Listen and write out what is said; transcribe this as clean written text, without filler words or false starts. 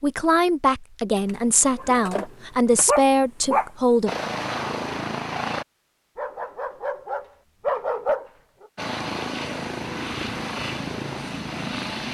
We climbed back again and sat down, and despair took hold of us.